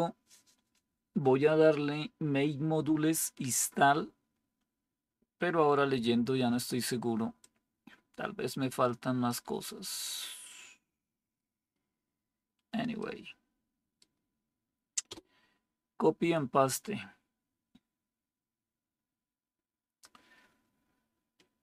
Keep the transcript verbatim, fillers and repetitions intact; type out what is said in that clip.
voy a darle make modules install, pero ahora leyendo ya no estoy seguro. Tal vez me faltan más cosas. Anyway. Copy and paste.